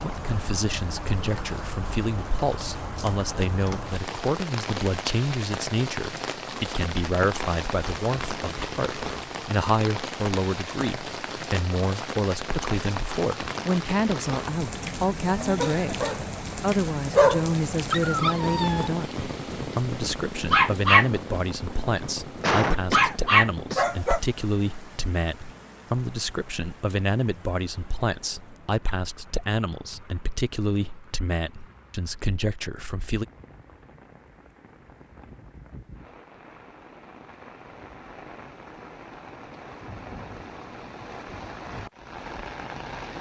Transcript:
What can physicians conjecture from feeling the pulse, unless they know that according as the blood changes its nature, it can be rarefied by the warmth of the heart, in a higher or lower degree, and more or less quickly than before? When candles are out, all cats are gray. Otherwise, Joan is as good as my lady in the dark. From the description of inanimate bodies and plants, I passed to animals, and particularly to man. From the description of inanimate bodies and plants, I passed to animals, and particularly to man. Conjecture from feeling